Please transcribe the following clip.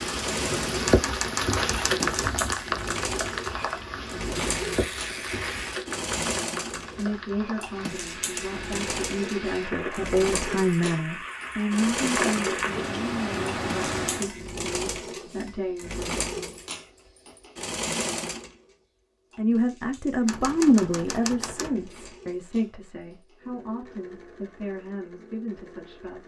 Make laser confidence and walk back to easy to enter a old-time manner. I am not intending to that day. And you have acted abominably ever since. Very safe to say. How often the fair hand was given to such spasms.